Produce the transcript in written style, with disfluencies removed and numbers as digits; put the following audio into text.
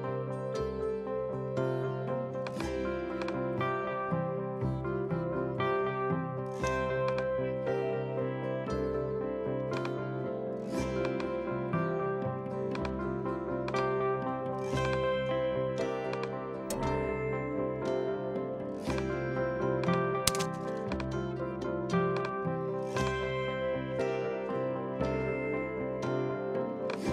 (no speech)